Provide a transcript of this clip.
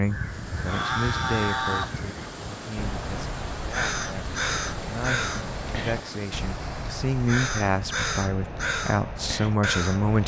Got to miss day first. Vexation. Seeing noon pass by without so much as a moment